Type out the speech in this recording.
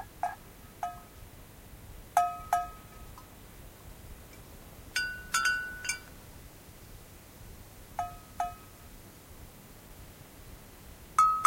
(no speech)